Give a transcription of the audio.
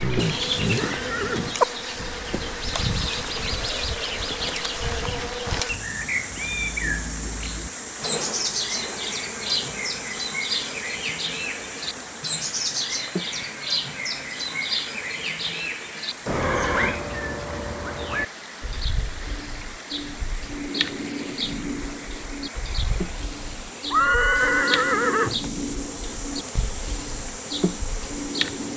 (no speech)